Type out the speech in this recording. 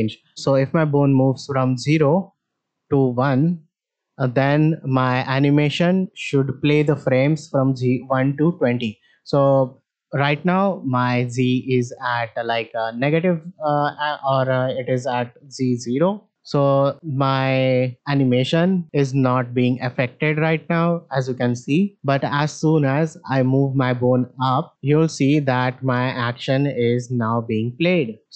So if my bone moves from 0 to 1, then my animation should play the frames from 1 to 20. So right now my Z is at like a negative or it is at Z0. So my animation is not being affected right now, as you can see. But as soon as I move my bone up, you'll see that my action is now being played.